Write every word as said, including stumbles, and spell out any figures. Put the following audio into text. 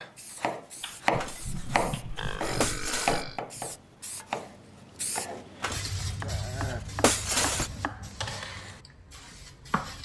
(no speech)